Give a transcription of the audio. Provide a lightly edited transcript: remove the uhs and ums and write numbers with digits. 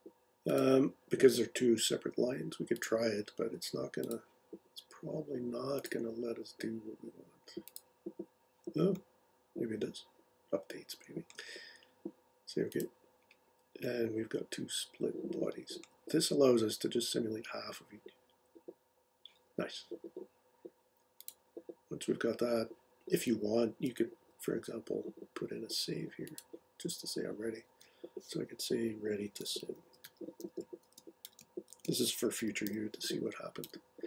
Because they're two separate lines. We could try it, but it's probably not gonna let us do what we want. Oh, maybe it does. Updates, maybe. So okay. And we've got two split bodies. This allows us to just simulate half of each. Nice. Once we've got that, if you want, you could, for example, put in a save here, just to say I'm ready. So I could say ready to sim. This is for future you to see what happened.